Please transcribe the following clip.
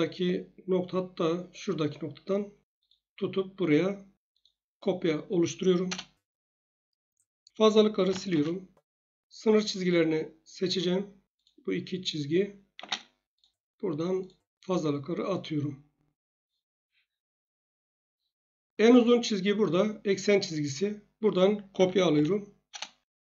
Buradaki nokta, hatta şuradaki noktadan tutup buraya kopya oluşturuyorum. Fazlalıkları siliyorum. Sınır çizgilerini seçeceğim. Bu iki çizgi. Buradan fazlalıkları atıyorum. En uzun çizgi burada. Eksen çizgisi. Buradan kopya alıyorum.